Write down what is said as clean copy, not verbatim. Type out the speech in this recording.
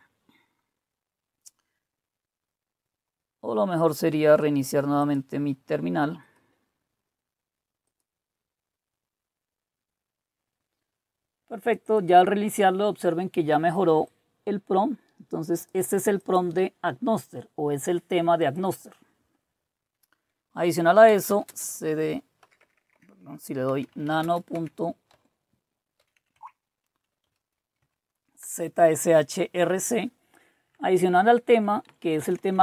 O lo mejor sería reiniciar nuevamente mi terminal. Perfecto, ya al reiniciarlo observen que ya mejoró el prompt. Entonces este es el prompt de Agnoster o es el tema de Agnoster. Adicional a eso, si le doy nano.zshrc, adicional al tema, que es el tema